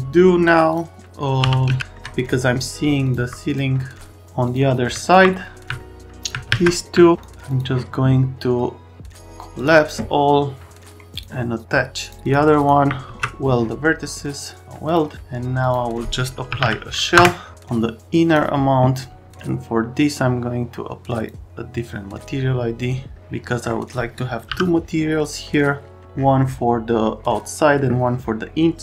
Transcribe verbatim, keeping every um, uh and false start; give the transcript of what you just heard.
do now, uh, because I'm seeing the ceiling on the other side. These two, I'm just going to collapse all and attach. The other one, weld the vertices, weld, and now I will just apply a shell on the inner amount. And for this I'm going to apply a different material I D, because I would like to have two materials here, one for the outside and one for the in